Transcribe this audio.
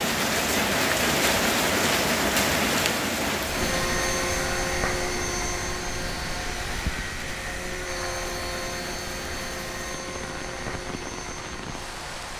(no speech)